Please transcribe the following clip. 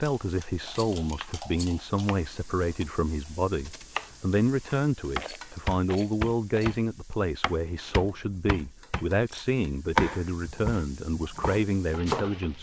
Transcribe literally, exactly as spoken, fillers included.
felt as if his soul must have been in some way separated from his body, and then returned to it to find all the world gazing at the place where his soul should be, without seeing that it had returned and was craving their intelligence.